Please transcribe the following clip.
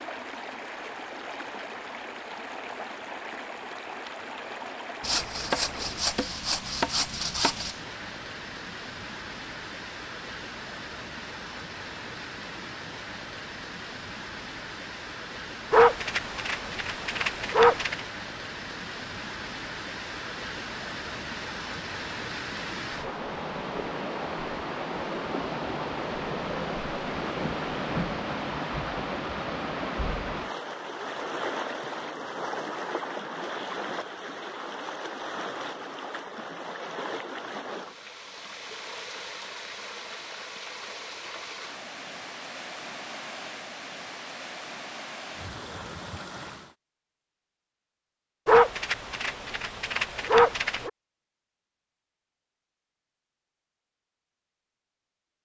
(no speech)